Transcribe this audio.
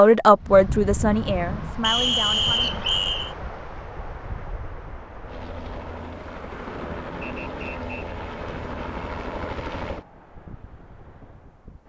floated upward through the sunny air, smiling down upon him.